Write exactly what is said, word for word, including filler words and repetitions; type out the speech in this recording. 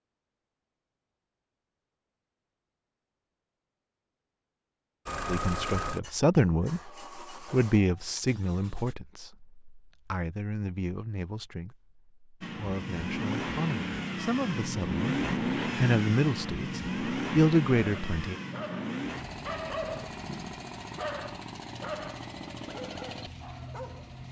The constructed of southernwood would be of signal importance, either in the view of naval strength or of national economy. Some of the southern and of the middle states yield a greater plenty.